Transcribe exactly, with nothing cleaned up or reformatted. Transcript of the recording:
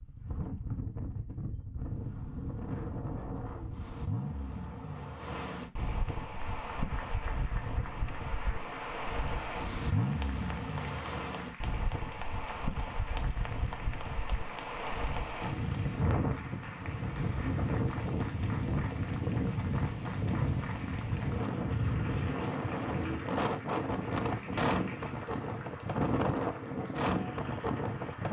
(no speech)